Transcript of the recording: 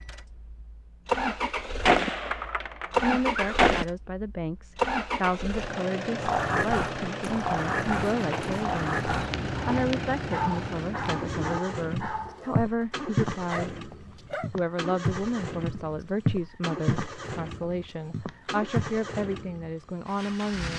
Beyond the dark shadows by the banks, thousands of colored discs, light, tinted and pink, and glow like fairy and are reflected in the color surface of the river. However, he replies, "Whoever loves a woman for her solid virtues, mother, constellation, I shall hear of everything that is going on among you.